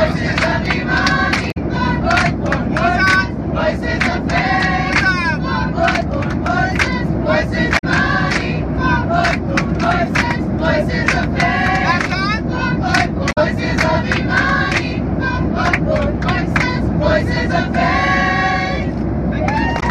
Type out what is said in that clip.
(no speech)